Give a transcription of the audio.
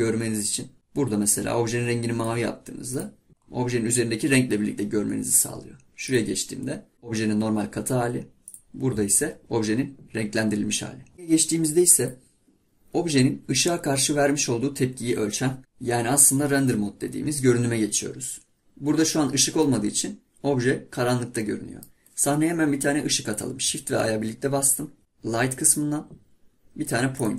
görmeniz için burada mesela objenin rengini mavi yaptığınızda objenin üzerindeki renkle birlikte görmenizi sağlıyor. Şuraya geçtiğimde objenin normal katı hali, burada ise objenin renklendirilmiş hali. Geçtiğimizde ise objenin ışığa karşı vermiş olduğu tepkiyi ölçen, yani aslında render mode dediğimiz görünüme geçiyoruz. Burada şu an ışık olmadığı için obje karanlıkta görünüyor. Sahneye hemen bir tane ışık atalım. Shift ve A'ya birlikte bastım. Light kısmından bir tane point